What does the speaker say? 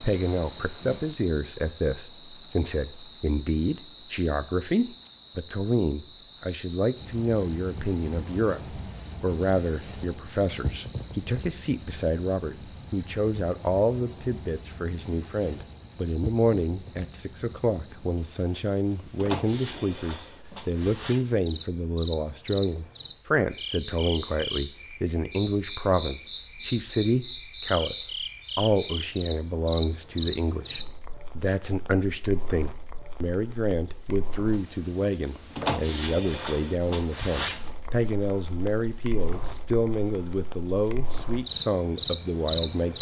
Paganel pricked up his ears at this, and said, "Indeed, geography? But, Toline, I should like to know your opinion of Europe, or rather your professor's." He took his seat beside Robert, who chose out all the tidbits for his new friend. But in the morning, at 6 o'clock, when the sunshine wakened the sleepers, they looked in vain for the little Australian. "France," said Toline quietly, "is an English province. Chief city, Calais. All Oceania belongs to the English. That's an understood thing." Mary Grant withdrew to the wagon, and the others lay down in the tent. Paganel's merry peals still mingled with the low, sweet song of the wild magpie.